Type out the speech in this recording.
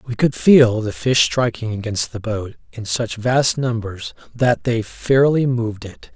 We could feel the fish striking against the boat in such vast numbers that they fairly moved it.